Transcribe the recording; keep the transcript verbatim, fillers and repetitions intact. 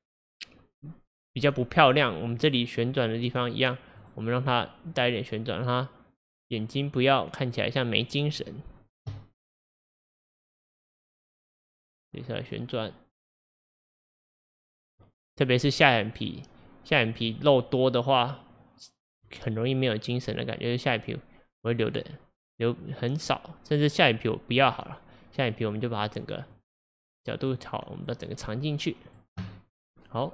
比较不漂亮。我们这里旋转的地方一样，我们让它带一点旋转，让它眼睛不要看起来像没精神。接下来旋转，特别是下眼皮，下眼皮肉多的话，很容易没有精神的感觉。下眼皮我会留的留很少，甚至下眼皮我不要好了。下眼皮我们就把它整个角度好，我们把整个藏进去。好。